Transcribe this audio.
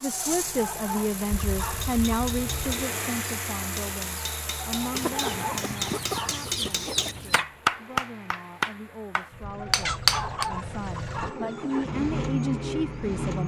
The swiftest of the Avengers had now reached his Extensiphon building. Among them brother-in-law of the old astrologer, and son, but he and the aged chief priest of